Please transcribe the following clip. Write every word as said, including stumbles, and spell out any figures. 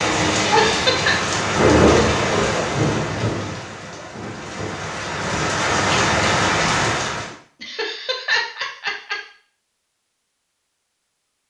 (no speech)